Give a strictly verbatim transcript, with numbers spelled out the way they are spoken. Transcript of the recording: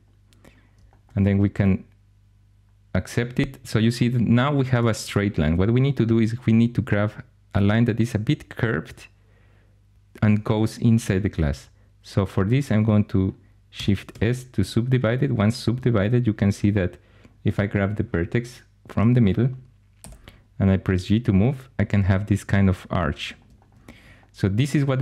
And then we can accept it. So you see that now we have a straight line. What we need to do is we need to grab a line that is a bit curved and goes inside the class. So for this, I'm going to Shift S to subdivide it. Once subdivided, you can see that if I grab the vertex from the middle and I press G to move, I can have this kind of arch. So this is what